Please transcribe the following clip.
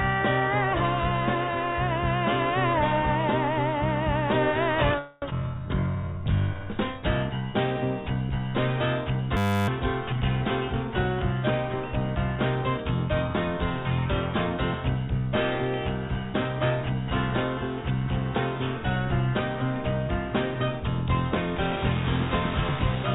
(no speech)